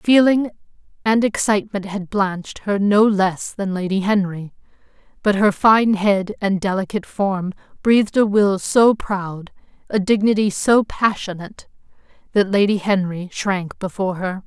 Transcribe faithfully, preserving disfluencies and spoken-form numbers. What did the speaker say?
Feeling and excitement had blanched her no less than Lady Henry, but her fine head and delicate form breathed a will so proud, a dignity so passionate, that Lady Henry shrank before her.